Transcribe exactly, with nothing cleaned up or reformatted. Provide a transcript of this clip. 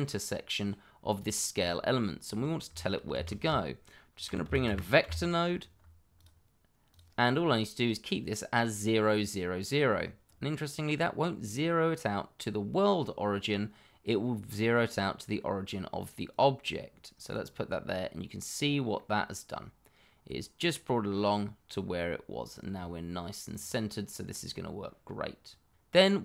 intersection of this scale elements, and we want to tell it where to go. I'm just going to bring in a vector node, and all I need to do is keep this as zero, zero, zero. And interestingly, that won't zero it out to the world origin, it will zero it out to the origin of the object. So let's put that there, and you can see what that has done. It's just brought it along to where it was, and now we're nice and centered, so this is going to work great. Then